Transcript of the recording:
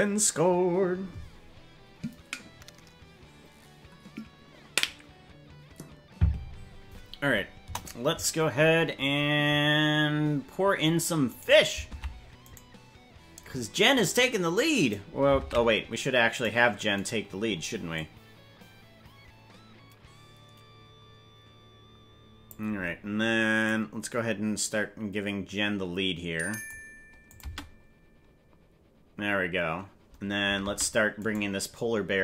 And scored. Alright, let's go ahead and pour in some fish. Because Jen is taking the lead. Well, oh wait, we should actually have Jen take the lead, shouldn't we? Alright, and then let's go ahead and start giving Jen the lead here. There we go. And then let's start bringing this polar bear